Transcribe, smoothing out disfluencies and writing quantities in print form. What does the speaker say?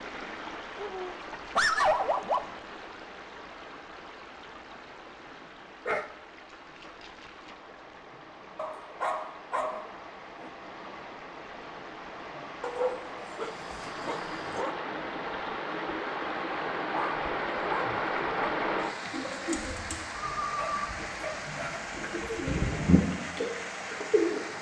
(no speech)